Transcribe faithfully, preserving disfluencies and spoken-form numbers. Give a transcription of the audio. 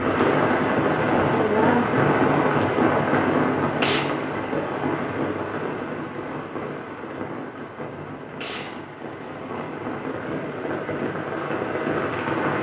(no speech)